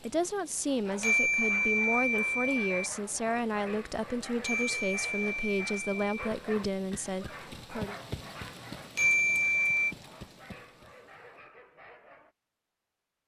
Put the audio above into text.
It does not seem as if it could be more than 40 years since Sarah and I looked up into each other's face from the page as the lamplet grew dim and said, "Cody."